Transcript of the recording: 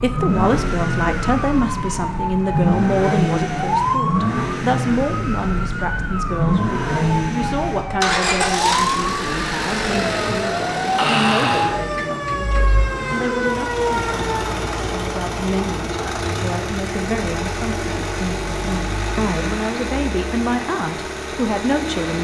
If the Wallace girls liked her, there must be something in the girl more than was at first thought. Thus more than one of Miss Braxton's girls would. You saw what kind of a girl we had when nobody and there was enough to about many to make a very uncomfortable thing for me. When I was a baby, and my aunt, who had no children